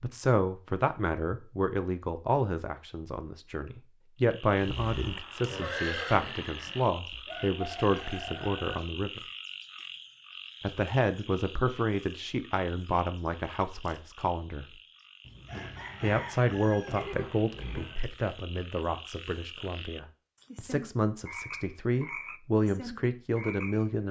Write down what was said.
But so, for that matter, were illegal all his actions on this journey. Yet by an odd inconsistency of fact against law, they restored peace and order on the river. At the head was a perforated sheet iron bottom like a housewife's colander. The outside world thought that gold could be picked up amid the rocks of British Columbia. 6 months of '63, Williams Creek yielded $1.5 million